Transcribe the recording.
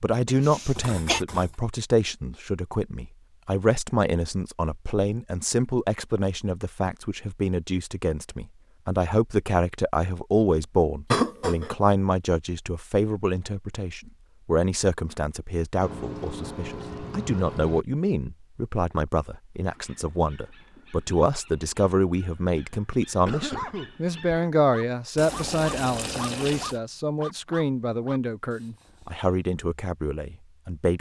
But I do not pretend that my protestations should acquit me. I rest my innocence on a plain and simple explanation of the facts which have been adduced against me, and I hope the character I have always borne will incline my judges to a favourable interpretation, where any circumstance appears doubtful or suspicious." "I do not know what you mean," replied my brother, in accents of wonder, "but to us the discovery we have made completes our mission." Miss Berengaria sat beside Alice in a recess somewhat screened by the window curtain. I hurried into a cabriolet and bade